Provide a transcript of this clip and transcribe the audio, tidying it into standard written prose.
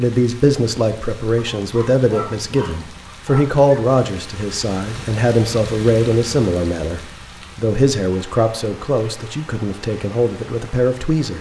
did these businesslike preparations with evident misgiving, for he called Rogers to his side and had himself arrayed in a similar manner, though his hair was cropped so close that you couldn't have taken hold of it with a pair of tweezers.